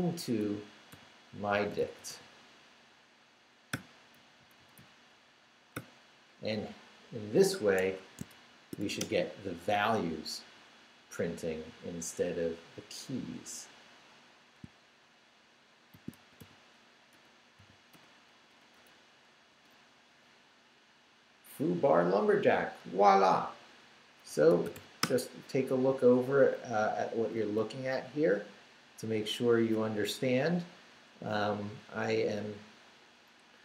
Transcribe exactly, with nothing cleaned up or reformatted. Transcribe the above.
into my dict. And in this way, we should get the values printing instead of the keys. Foobar Lumberjack, voila! So just take a look over uh, at what you're looking at here to make sure you understand. Um, I am